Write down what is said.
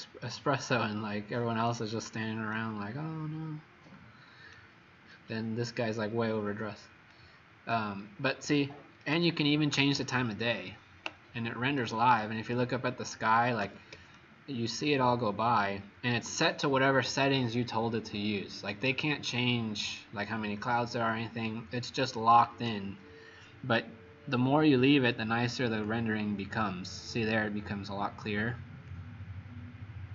espresso, and like everyone else is just standing around like, oh no. Then this guy's like way overdressed. But see, and you can even change the time of day, and it renders live. And if you look up at the sky, like you see it all go by, and it's set to whatever settings you told it to use. Like they can't change like how many clouds there are or anything. It's just locked in. But the more you leave it, the nicer the rendering becomes. See there, it becomes a lot clearer.